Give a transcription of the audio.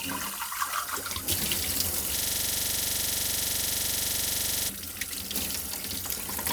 (no speech)